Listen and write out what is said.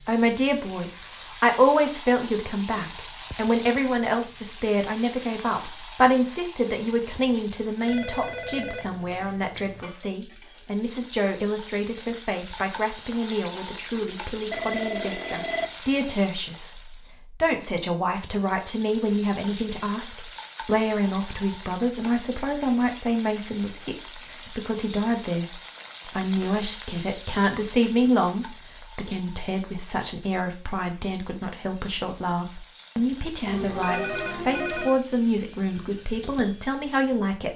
Oh, my dear boy, I always felt you'd come back, and when everyone else despaired, I never gave up, but insisted that you were clinging to the main-top jib somewhere on that dreadful sea. And Mrs. Joe illustrated her faith by grasping Emil with a truly Pillicodian gesture. Dear Tertius, don't set your wife to write to me when you have anything to ask. Blair ran off to his brother's, and I suppose I might say Mason was hit, because he died there. I knew I should get it. Can't deceive me long, began Ted with such an air of pride Dan could not help a short laugh. A new picture has arrived. Face towards the music room, good people, and tell me how you like it.